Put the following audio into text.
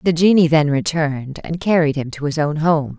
The genie then returned and carried him to his own home.